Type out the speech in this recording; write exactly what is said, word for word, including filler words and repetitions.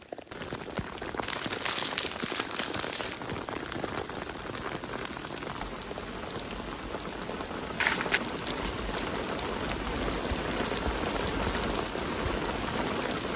(no speech)